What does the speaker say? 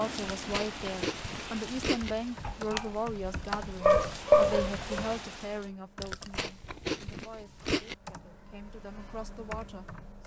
also was right there, on the eastern bank were the warriors gathering, but they had beheld the faring of those men, and the voice of Redcaptle came to them across the water.